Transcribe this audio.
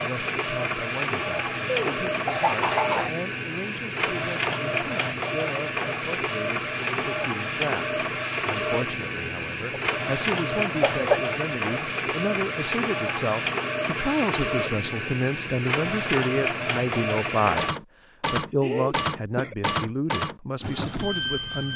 Justice Todd wonders that, taking the part, and Rangers presented the teams thereof appropriated for the succeeding draft. Unfortunately, however, as soon as one defect was remedied, another asserted itself. The trials of this vessel commenced on November 30th, 1905. But ill luck had not been eluded, must be supported with